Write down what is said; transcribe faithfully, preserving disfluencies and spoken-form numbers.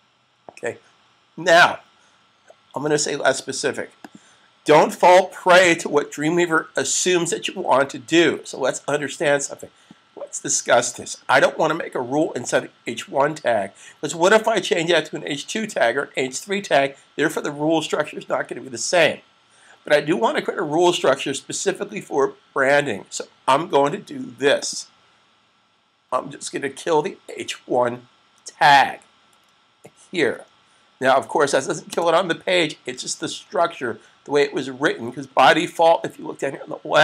Okay, now I'm going to say less specific. Don't fall prey to what Dreamweaver assumes that you want to do. So let's understand something. Let's discuss this. I don't want to make a rule inside the H one tag, because what if I change that to an H two tag or an H three tag? Therefore, the rule structure is not going to be the same. But I do want to create a rule structure specifically for branding. So I'm going to do this. I'm just going to kill the H one tag here. Now, of course, that doesn't kill it on the page. It's just the structure, the way it was written, because by default, if you look down here on the left,